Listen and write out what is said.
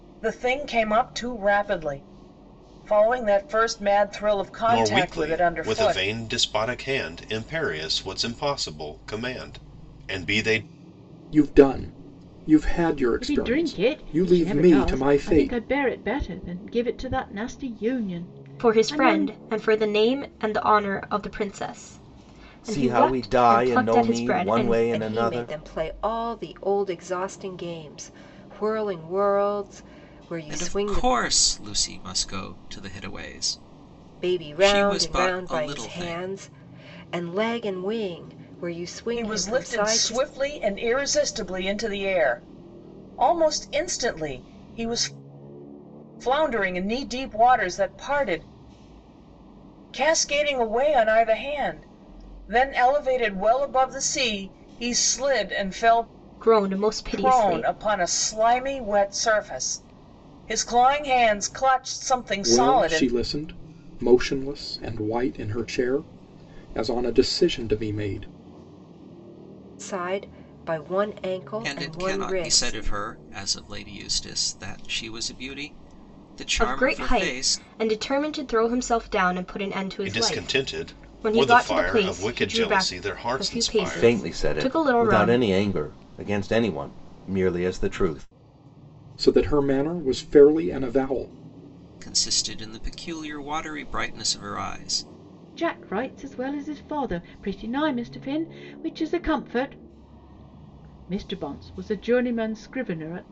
The thing came up too rapidly. Following that first mad thrill of contact with it underfoot. With a vain despotic hand, imperious what's impossible, command. And be they... You've done. You've had your experience. If you drink it, you leave me to my fate. I think I'd bear it better than give it to that nasty Union. For his friend, and for the name and the honor of the princess. And see how we die and know me one way and another. He made them play all the old exhausting games. Whirling worlds, where you swing the... Of course Lucy must go to the Hideaways. Baby round and round by his hands. And leg and wing, where you swing him. He was lifted swiftly and irresistibly into the air. Almost instantly, he was floundering in knee-deep waters that parted, cascading away on either hand. Then, elevated well above the sea, he slid and fell groaned most piteously upon a slimy, wet surface. His clawing hands clutched something solid. She listened, motionless and white in her chair, as on a decision to be made. Side by one ankle and one wrist. And it cannot be said of her, as of Lady Eustace, that she was a beauty. The charm of great height, and determined to throw himself down and put an end to his life. Discontented, when he got to the place, of wicked jealousy, their hearts inspired. Faintly said it, without any anger against anyone, merely as the truth. So that her manner was fairly an avowal. Consisted in the peculiar watery brightness of her eyes. Jack writes as well as his father, pretty nigh, Mr. Finn, which is a comfort. Mr. Bunce was a journeyman scrivener at